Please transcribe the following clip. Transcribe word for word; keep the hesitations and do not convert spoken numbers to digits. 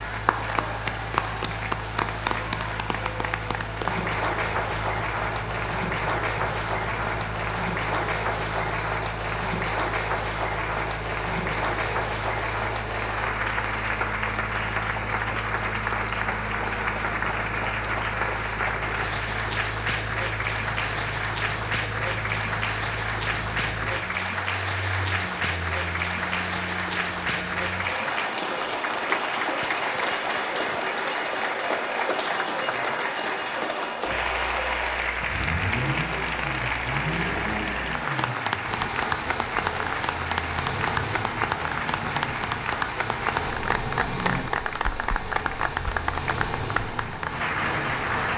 (no speech)